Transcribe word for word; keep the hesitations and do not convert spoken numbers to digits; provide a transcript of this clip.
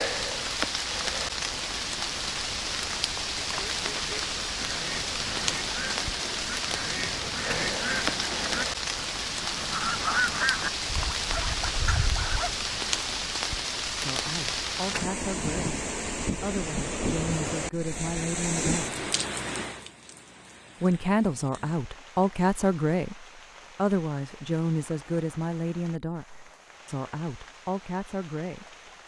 All cats are good. Otherwise, the only is as good as my lady in the bed. When candles are out, all cats are gray. Otherwise, Joan is as good as my lady in the dark. Are out, all cats are gray.